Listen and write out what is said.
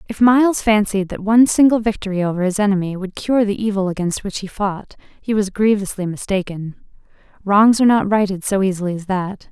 If Miles fancied that one single victory over his enemy would cure the evil against which he fought, he was grievously mistaken. Wrongs are not righted so easily as that.